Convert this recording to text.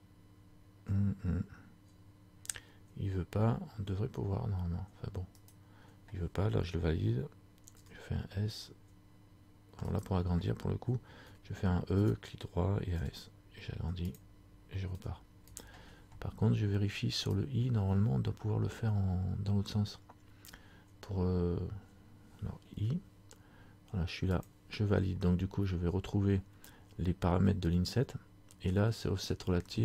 Il veut pas, on devrait pouvoir normalement. Enfin bon, il veut pas, là je le valide. Je fais un S. Alors là pour agrandir pour le coup, je fais un E, clic droit et un S. Et j'agrandis et je repars. Par contre je vérifie sur le I, normalement on doit pouvoir le faire dans l'autre sens. Pour alors I, voilà, je suis là, je valide. Donc du coup je vais retrouver les paramètres de l'inset. Et là c'est offset relative.